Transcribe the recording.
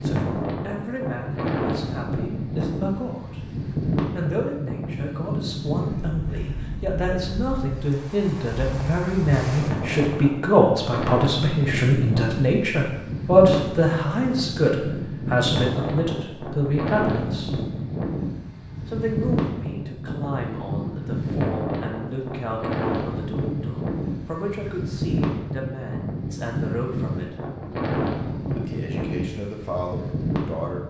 So every man who is happy is a god. And though in nature God is one only, yet there is nothing to hinder that very many should be gods by participation in that nature. But the highest good has been admitted to be happiness. Something moved me to climb on the form and look out one of the window, from which I could see the manse and the road from it. Did the education of the father, daughter,